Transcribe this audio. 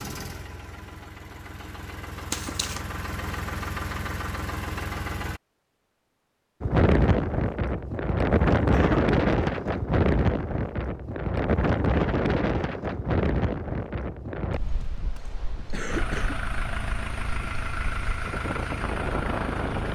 (no speech)